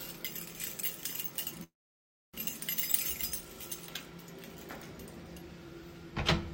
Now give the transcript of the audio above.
(no speech)